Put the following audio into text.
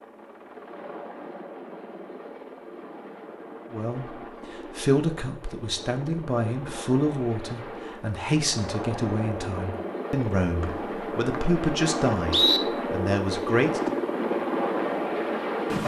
Well, filled a cup that was standing by him full of water, and hastened to get away in time. In Rome, where the Pope had just died, and there was great